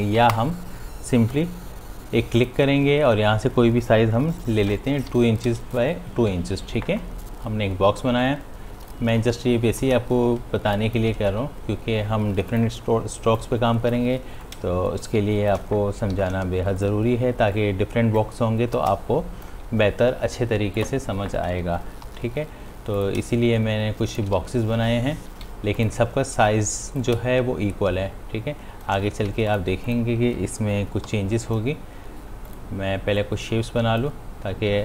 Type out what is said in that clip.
या हम सिंपली एक क्लिक करेंगे और यहाँ से कोई भी साइज़ हम ले लेते हैं 2 इंचज़ बाय 2 इंचज़। ठीक है, हमने एक बॉक्स बनाया। मैं जस्ट ये बेसिक आपको बताने के लिए कर रहा हूँ क्योंकि हम डिफरेंट स्टॉक्स पे काम करेंगे, तो इसके लिए आपको समझाना बेहद ज़रूरी है ताकि डिफरेंट बॉक्स होंगे तो आपको बेहतर अच्छे तरीके से समझ आएगा। ठीक है, तो इसीलिए मैंने कुछ बॉक्सेस बनाए हैं, लेकिन सबका साइज़ जो है वो इक्वल है। ठीक है, आगे चल के आप देखेंगे कि इसमें कुछ चेंजेस होगी। मैं पहले कुछ शेप्स बना लूँ ताकि